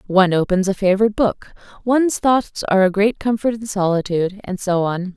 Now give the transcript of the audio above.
One opens a favorite book. One's thoughts are a great comfort in solitude, and so on.